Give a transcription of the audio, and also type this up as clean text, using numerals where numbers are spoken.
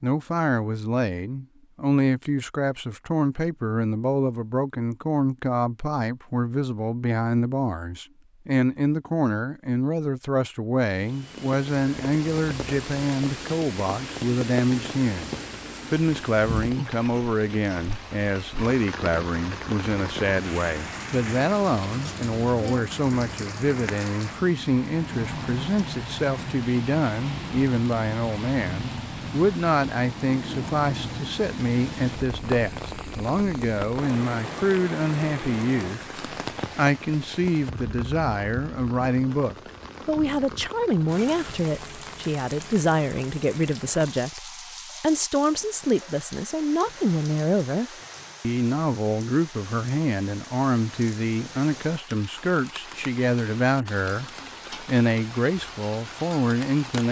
No fire was laid. Only a few scraps of torn paper and the bowl of a broken corn-cob pipe were visible behind the bars, and in the corner, and rather thrust away, was an angular japanned coal-box with a damaged hinge. Could Miss Clavering come over again, as Lady Clavering was in a sad way? But that alone, in a world where so much of vivid and increasing interest presents itself to be done, even by an old man, would not, I think, suffice to set me at this desk. Long ago, in my crude, unhappy youth, I conceived the desire of writing a book. But we had a charming morning after it, she added, desiring to get rid of the subject. And storms and sleeplessness are nothing when they are over. The novel droop of her hand and arm to the unaccustomed skirts she gathered about her, in a graceful forward inclination